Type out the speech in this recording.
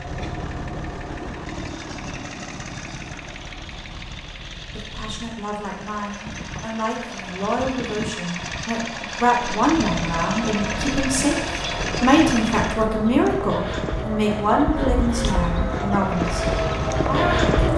With passionate love like mine, my life in loyal devotion might wrap one man round and keep him safe, might in fact work a miracle and make one living smile anonymous.